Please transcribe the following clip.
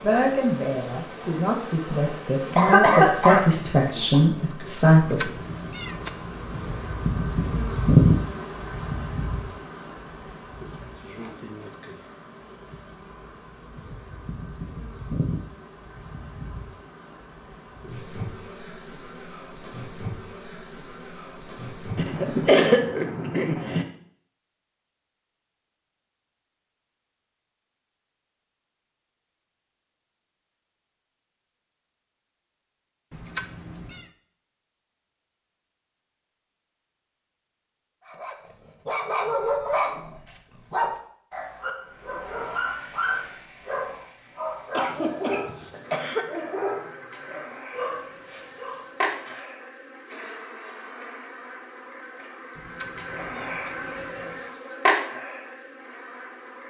Bergambera could not repress the smirks of satisfaction at the sight of it.